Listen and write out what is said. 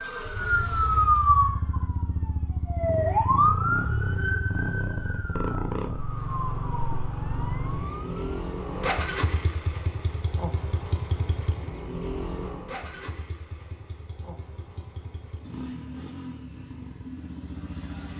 (no speech)